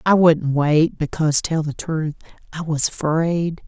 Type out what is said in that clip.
I wouldn't wait because, tell the truth, I was afraid.